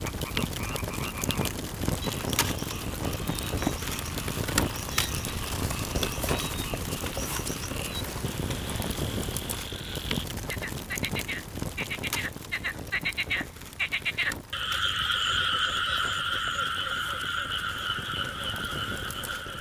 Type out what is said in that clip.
(no speech)